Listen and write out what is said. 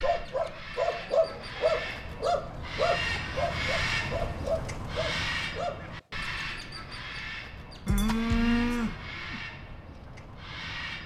(no speech)